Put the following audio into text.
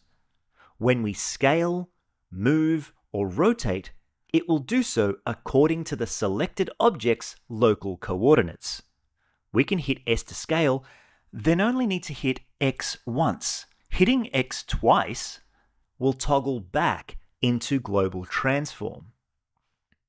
When we scale, move, or rotate, it will do so according to the selected object's local coordinates. We can hit S to scale, then only need to hit X once. Hitting X twice will toggle back into global transform.